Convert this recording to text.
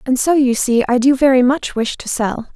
And so you see, I do very much wish to sell.